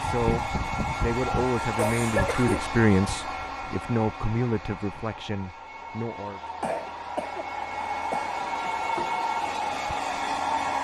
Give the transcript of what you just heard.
So they would always have remained in crude experience, if no cumulative reflection, no art.